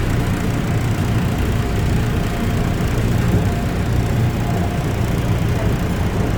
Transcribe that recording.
(no speech)